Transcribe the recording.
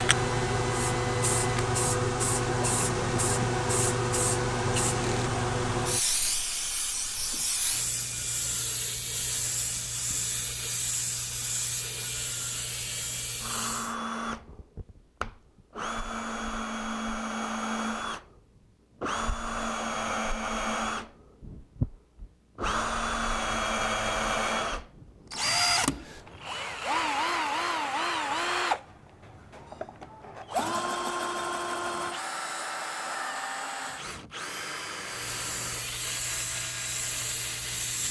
(no speech)